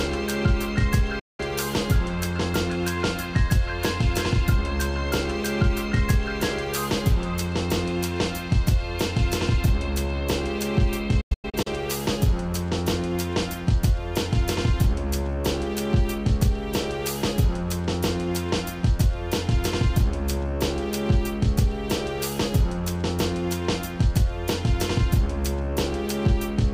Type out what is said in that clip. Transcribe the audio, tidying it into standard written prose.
(no speech)